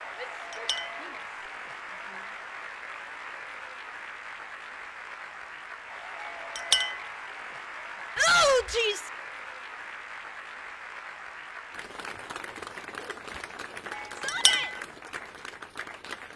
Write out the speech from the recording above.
Oh, jeez!